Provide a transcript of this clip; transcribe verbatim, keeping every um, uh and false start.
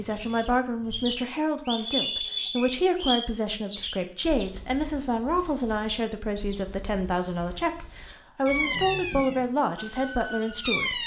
after my bargain with Mister Harold Van Dilt, in which he acquired possession of the scraped jades, and Missus Van Raffles and I shared the proceeds of the ten thousand dollar check, I was installed at Bolivar Lodge as head butler and steward.